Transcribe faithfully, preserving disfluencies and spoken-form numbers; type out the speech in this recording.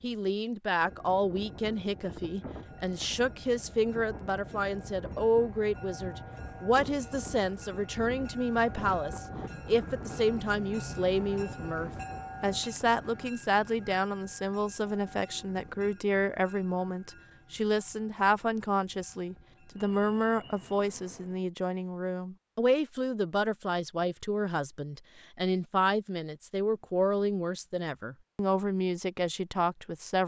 He leaned back all weak and hiccoughy, and shook his finger at the butterfly and said, "O great wizard, what is the sense of returning to me my palace, if at the same time you slay me with mirth?" As she sat looking sadly down on the symbols of an affection that grew dearer every moment, she listened, half unconsciously, to the murmur of voices in the adjoining room. Away flew the butterfly's wife to her husband, and in five minutes they were quarreling worse than ever, over music, as she talked with several